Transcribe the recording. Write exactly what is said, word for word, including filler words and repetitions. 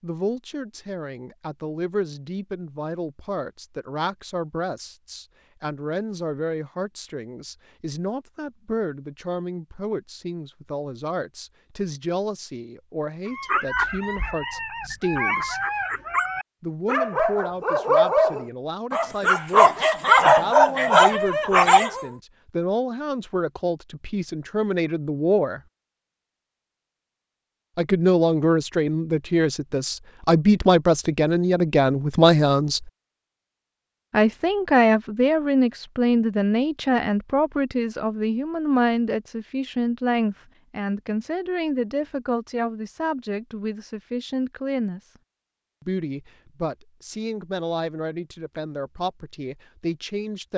The vulture tearing at the liver's deep and vital parts that racks our breasts and rends our very heartstrings, is not that bird the charming poet sings with all his arts. 'Tis jealousy or hate that human hearts stings. The woman poured out this rhapsody in a loud, excited voice. The battle line wavered for an instant, then all hands were called to peace and terminated the war. I could no longer restrain the tears at this. I beat my breast again and yet again with my hands. I think I have therein explained the nature and properties of the human mind at sufficient length, and considering the difficulty of the subject with sufficient clearness. Booty, but seeing men alive and ready to defend their property, they changed their